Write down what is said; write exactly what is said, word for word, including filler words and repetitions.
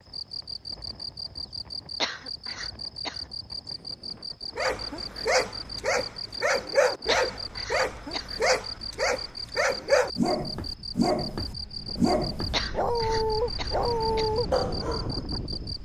(no speech)